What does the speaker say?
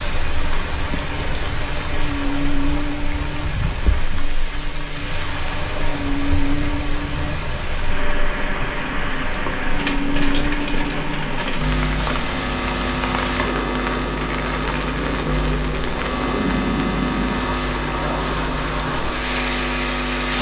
(no speech)